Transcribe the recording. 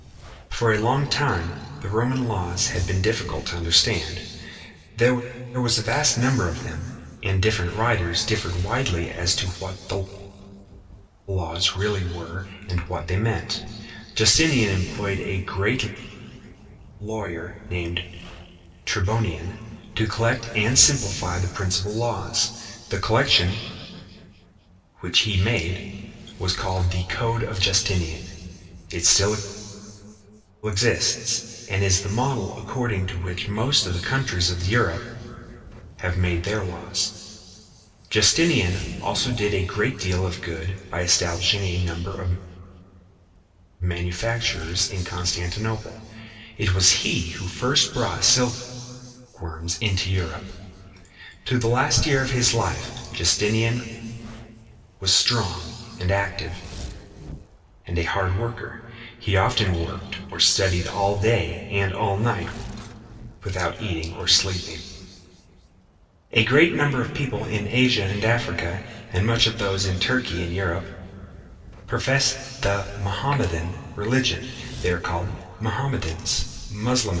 For a long time the Roman laws had been difficult to understand. There was a vast number of them, and different writers differed widely as to what the laws really were and what they meant. Justinian employed a great lawyer named Tribonian to collect and simplify the principal laws. The collection which he made was called the Code of Justinian. It still exists and is the model according to which most of the countries of Europe have made their laws. Justinian also did a great deal of good by establishing a number of manufacturers in Constantinople. It was he who first brought silkworms into Europe. To the last year of his life, Justinian was strong and active and a hard worker. He often worked or studied all day and all night without eating or sleeping. A great number of people in Asia and Africa, and much of those in Turkey and Europe, professed the Mohammedan religion. They are called Mohammedans, Muslims.